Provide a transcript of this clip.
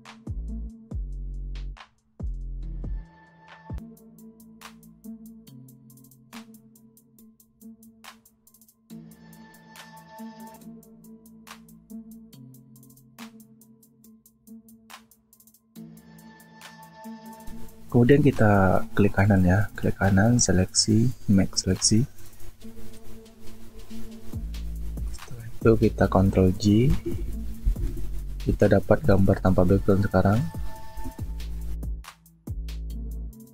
Kemudian kita klik kanan ya, klik kanan, seleksi, make seleksi. Setelah itu kita Ctrl G, kita dapat gambar tanpa background sekarang.